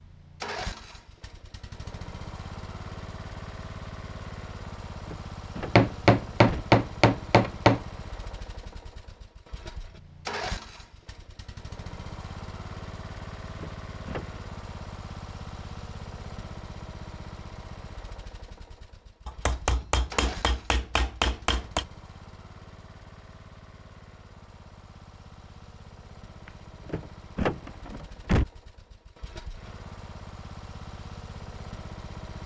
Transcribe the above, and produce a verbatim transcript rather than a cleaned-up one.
(no speech)